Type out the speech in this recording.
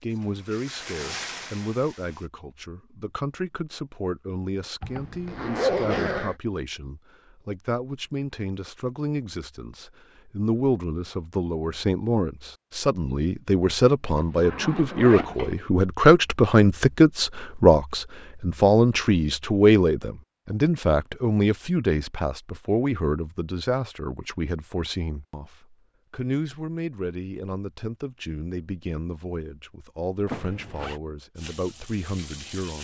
Game was very scarce, and without agriculture, the country could support only a scanty and scattered population like that which maintained a struggling existence in the wilderness of the lower St. Lawrence. Suddenly they were set upon by a troop of Iroquois who had crouched behind thickets, rocks, and fallen trees to waylay them. And in fact, only a few days passed before we heard of the disaster which we had foreseen. Canoes were made ready, and on the 10th of June they began the voyage, with all their French followers and about 300 Hurons.